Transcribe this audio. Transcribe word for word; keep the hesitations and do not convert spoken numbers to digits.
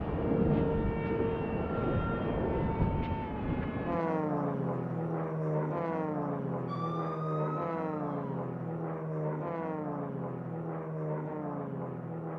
(no speech)